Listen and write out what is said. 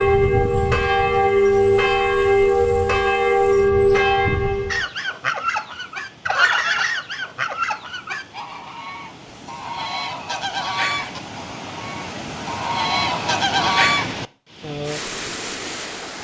(no speech)